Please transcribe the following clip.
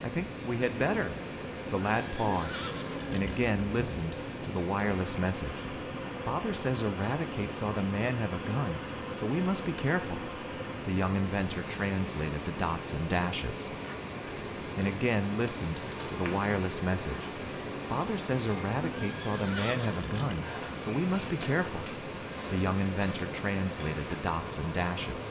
I think we had better. The lad paused and again listened to the wireless message. Father says Eradicate saw the man have a gun, so we must be careful. The young inventor translated the dots and dashes and again listened to the wireless message. Father says Eradicate saw the man have a gun, so we must be careful. The young inventor translated the dots and dashes